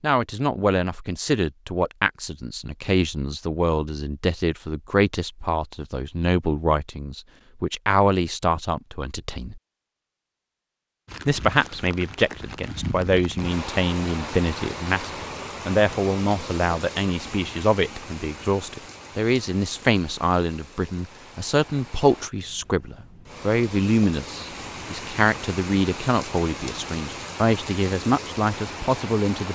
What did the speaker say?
Now, it is not well enough considered to what accidents and occasions the world is indebted for the greatest part of those noble writings which hourly start up to entertain. This perhaps may be objected against by those who maintain the infinity of matter, and therefore will not allow that any species of it can be exhausted. There is in this famous island of Britain a certain paltry scribbler, very voluminous, whose character the reader cannot wholly be a stranger. Tries to give as much light as possible into the